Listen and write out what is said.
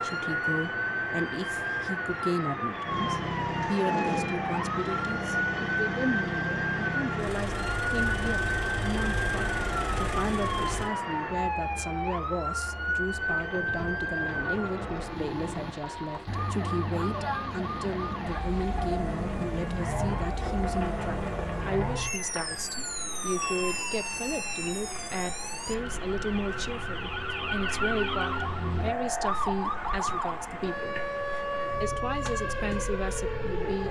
should he go, and if he could gain admittance beyond these two conspirators? They didn't need it. I can't realize the thing yet. To find out precisely where that somewhere was, Drew staggered down to the landing which Miss Bayliss had just left. Should he wait until the woman came out and let her see that he was in a trap? I wish, Miss Dalston, you could get Philip to look at things a little more cheerfully. And it's very bad, very stuffy as regards the people. It's twice as expensive as it would be